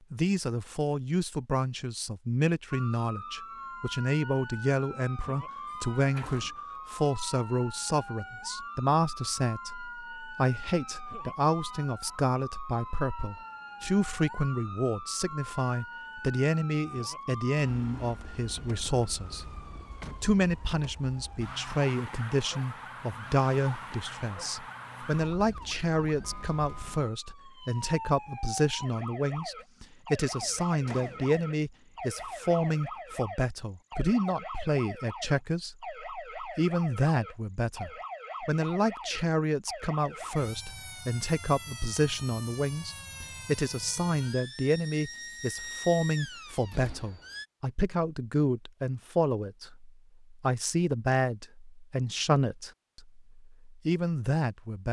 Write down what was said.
These are the 4 useful branches of military knowledge which enabled the Yellow Emperor to vanquish 4 several sovereigns. The master said, "I hate the ousting of scarlet by purple." Too frequent rewards signify that the enemy is at the end of his resources. Too many punishments betray a condition of dire distress. When the light chariots come out first and take up a position on the wings, it is a sign that the enemy is forming for battle. Could he not play at checkers? Even that were better. When the light chariots come out first and take up a position on the wings, it is a sign that the enemy is forming for battle. I pick out the good and follow it. I see the bad and shun it. Even that were better.